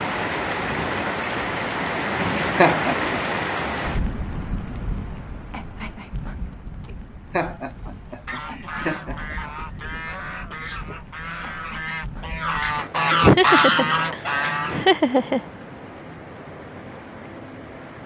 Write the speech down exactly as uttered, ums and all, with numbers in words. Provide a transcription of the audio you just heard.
(no speech)